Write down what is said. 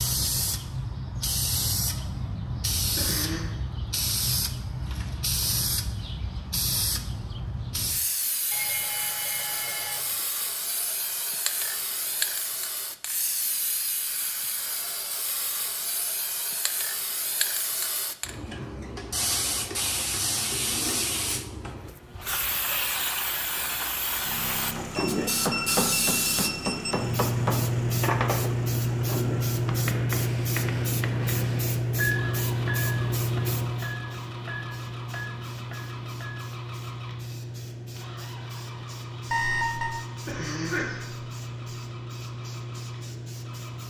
(no speech)